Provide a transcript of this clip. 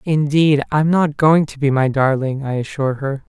Indeed, I'm not going to be, my darling, I assure her.